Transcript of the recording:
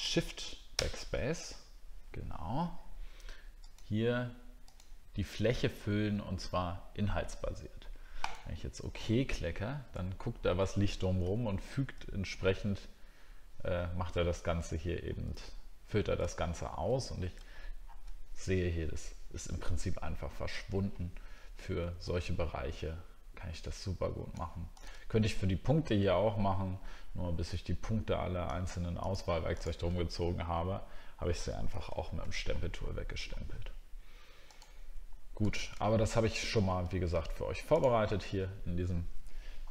Shift Backspace, genau, hier die Fläche füllen und zwar inhaltsbasiert. Wenn ich jetzt OK klicke, dann guckt er, was liegt drumherum und fügt entsprechend, macht er das Ganze hier eben, füllt er das Ganze aus und ich sehe hier, das ist im Prinzip einfach verschwunden. Für solche Bereiche kann ich das super gut machen. Könnte ich für die Punkte hier auch machen, nur bis ich die Punkte alle einzelnen Auswahlwerkzeuge drum gezogen habe, habe ich sie einfach auch mit dem Stempeltool weggestempelt. Gut, aber das habe ich schon mal, wie gesagt, für euch vorbereitet hier in diesem